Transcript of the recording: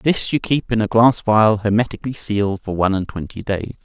This you keep in a glass vial hermetically sealed for 1 and 20 days.